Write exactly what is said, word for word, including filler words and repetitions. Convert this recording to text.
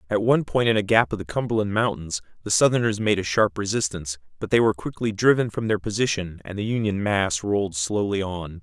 At one point in a gap of the Cumberland Mountains, the Southerners made a sharp resistance, but they were quickly driven from their position and the Union mass rolled slowly on.